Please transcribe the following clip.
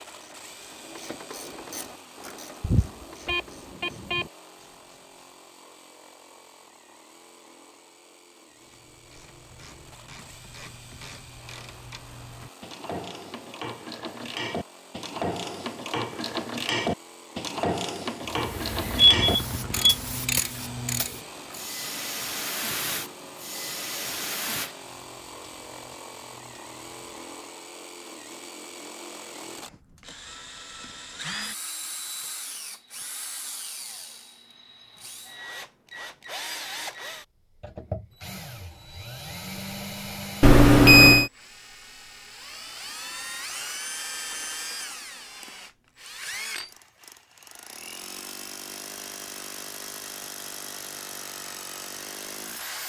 (no speech)